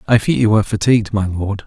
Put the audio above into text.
I fear you are fatigued, my lord.